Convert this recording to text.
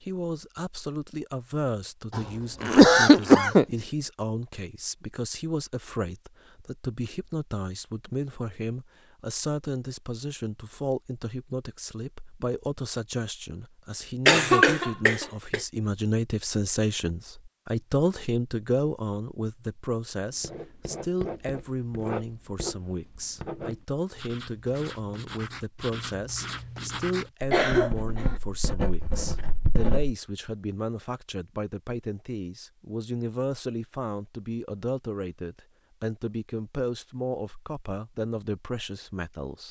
He was absolutely averse to the use of hypnotism in his own case, because he was afraid that to be hypnotized would mean for him a certain disposition to fall into hypnotic sleep by autosuggestion, as he knew the vividness of his imaginative sensations. I told him to go on with the process still every morning for some weeks. The lace which had been manufactured by the patentees was universally found to be adulterated and to be composed more of copper than of the precious metals.